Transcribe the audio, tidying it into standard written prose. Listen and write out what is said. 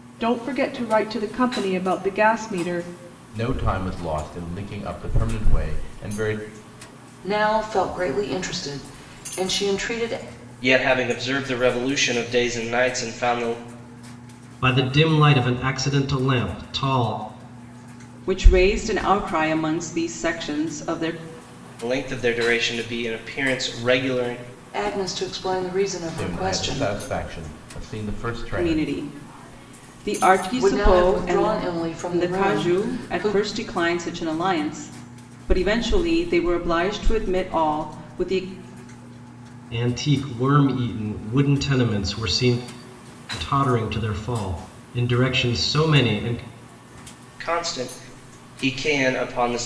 Don't forget to write to the company about the gas meter. No time was lost in linking up the permanent way, and Nell felt greatly interested, and she entreated. Yet having observed the revolution of days and nights and found the... By the dim light of an accidental lamp, tall, which raised an outcry amongst these sections of their... The length of their duration to be in appearance regular. Agnes to explain the reason of her question. Satisfaction of seeing the first train. Community. The Archiesupo and Emily from the Kaju at first declined such an alliance, but eventually they were obliged to admit all, with the antique worm-eaten wooden tenements were seen tottering to their fall, in directions so many and constant, he can upon the